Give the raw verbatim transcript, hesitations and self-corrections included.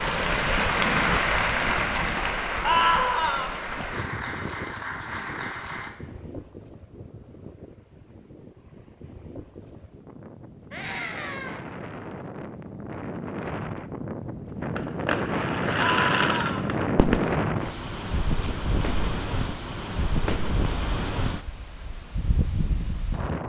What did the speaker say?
(no speech)